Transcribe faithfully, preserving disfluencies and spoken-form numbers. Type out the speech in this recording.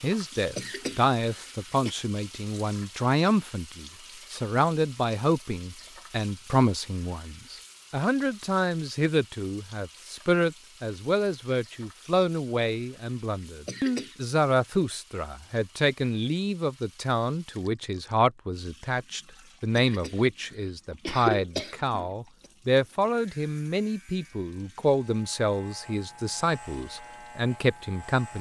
His death dieth the consummating one triumphantly, surrounded by hoping and promising ones. A hundred times hitherto hath spirit as well as virtue flown away and blundered. Zarathustra had taken leave of the town to which his heart was attached, the name of which is the Pied Cow. There followed him many people who called themselves his disciples and kept him company.